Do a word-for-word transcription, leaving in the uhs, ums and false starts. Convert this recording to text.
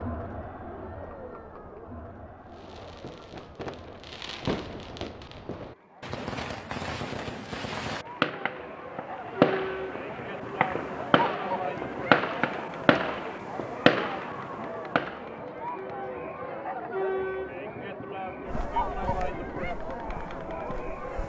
(no speech)